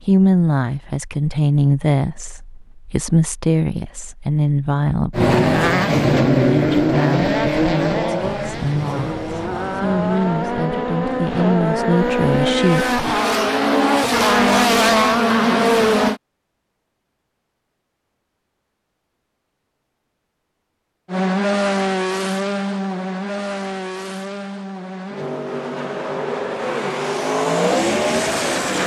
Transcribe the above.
Human life as containing this is mysterious and inviolable, nature of a sheep.